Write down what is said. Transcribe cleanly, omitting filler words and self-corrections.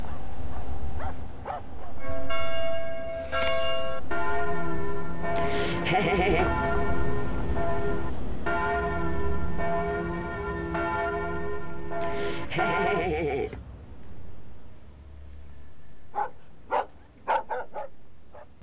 (no speech)